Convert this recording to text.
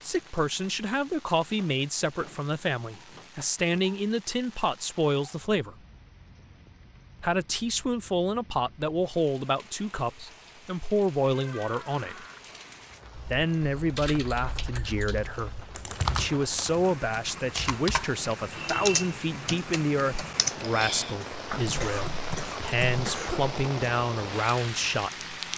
Sick persons should have their coffee made separate from the family, as standing in the tin pot spoils the flavor. Add a teaspoonful in a pot that will hold about 2 cups and pour boiling water on it. Then everybody laughed and jeered at her, and she was so abashed that she wished herself 1,000 feet deep in the earth. Rascal Israel, hands plumping down a round shot,